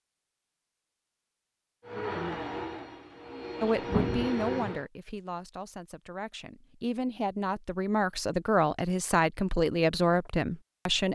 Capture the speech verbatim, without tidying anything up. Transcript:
So it would be no wonder if he lost all sense of direction, even had not the remarks of the girl at his side completely absorbed him. Caution